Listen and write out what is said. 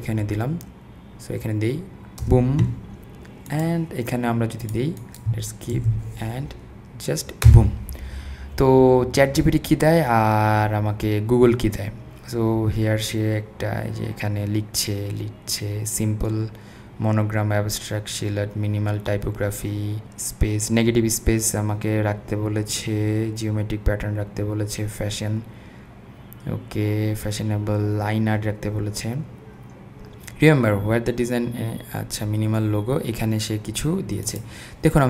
এখানে দিলাম সো এখানে দেই বুম অ্যান্ড এখানে আমরা যদি দিই let's keep and just broom তো চ্যাটজিপিটি কি দেয় আর আমাকে গুগল কি দেয় সো হিয়ার সে একটা যে এখানে লিখছে simple monogram abstract শিলাট minimal typography space negative space আমাকে রাখতে বলেছে জিওমেট্রিক প্যাটার্ন রাখতে বলেছে ফ্যাশন ওকে ফ্যাশনেবল লাইন আর্ট রাখতে বলেছে রিমেম্বার হোয়ার দ্য ডিজাইন আচ্ছা মিনিমাল লোগো এখানে সে কিছু দিয়েছে দেখুন